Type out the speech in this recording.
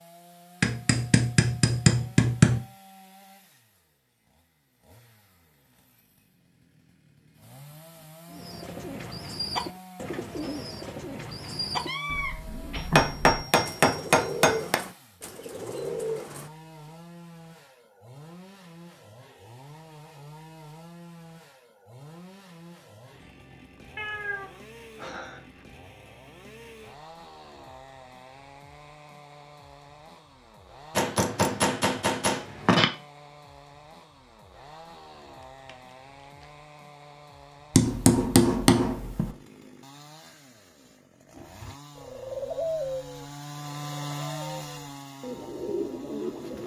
(no speech)